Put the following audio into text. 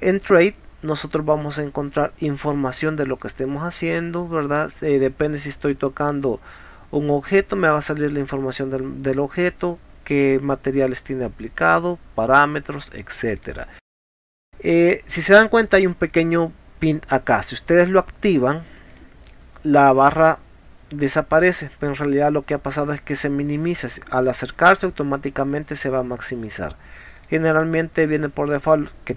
En Trade nosotros vamos a encontrar información de lo que estemos haciendo, ¿verdad? Depende si estoy tocando un objeto, me va a salir la información del objeto, qué materiales tiene aplicado, parámetros, etcétera. Si se dan cuenta, hay un pequeño pin acá. Si ustedes lo activan, la barra desaparece, pero en realidad lo que ha pasado es que se minimiza. Al acercarse automáticamente se va a maximizar. Generalmente viene por default que